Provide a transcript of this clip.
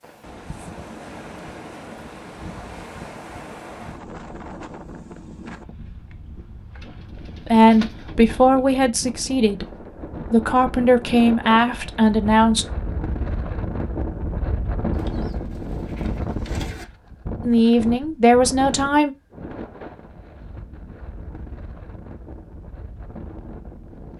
And before we had succeeded, the carpenter came aft and announced, "In the evening, there was no time."